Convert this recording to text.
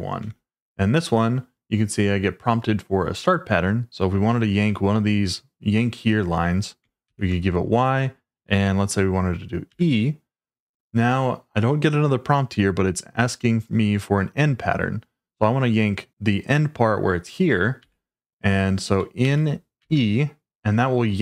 1. And this one, you can see I get prompted for a start pattern. So if we wanted to yank one of these yank here lines, we could give it Y. And let's say we wanted to do E. Now I don't get another prompt here, but it's asking me for an end pattern. So I want to yank the end part where it's here. And so in E, and that will yank